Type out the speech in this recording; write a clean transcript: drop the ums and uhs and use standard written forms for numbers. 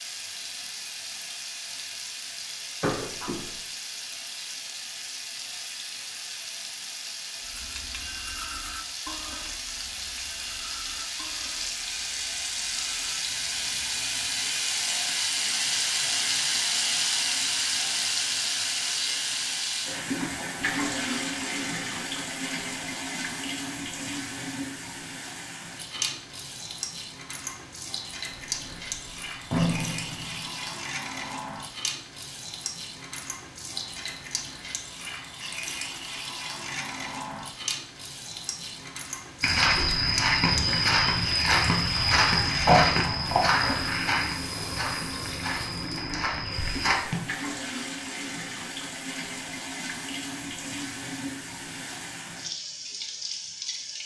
(no speech)